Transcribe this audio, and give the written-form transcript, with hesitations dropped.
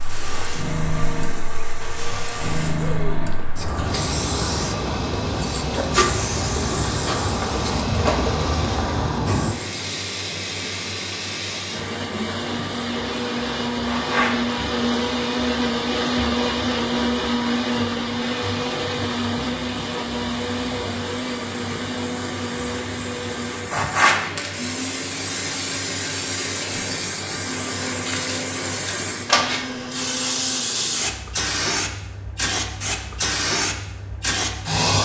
(no speech)